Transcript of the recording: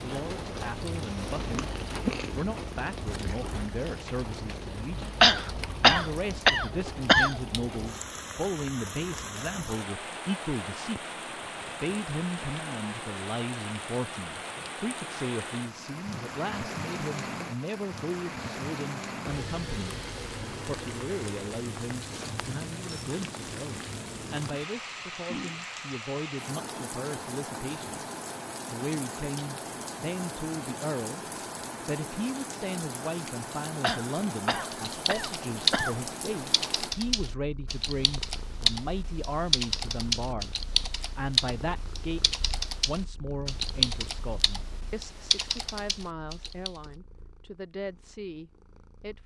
Lord, Apple, and Buchan were not backward in offering their services to the region, and the rest of the discontented nobles, following the base example with equal deceit, bade him command their lives and fortunes. We could say of these scenes at last made him never go to Snowdon unaccompanied, particularly allowed him to have even a glimpse of her, and by this precaution he avoided much of her solicitation. The wary king then told the Earl that if he would send his wife and family to London as hostages for his faith, he was ready to bring a mighty army to Dunbar, and by that gate once more enter Scotland. This 65 miles airline to the Dead Sea, it